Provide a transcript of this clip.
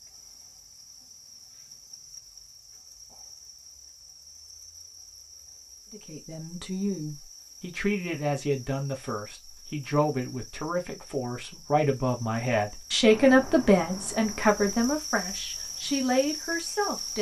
Dedicate them to you. He treated it as he had done the first. He drove it with terrific force right above my head. Shaken up the beds and covered them afresh, she laid herself down.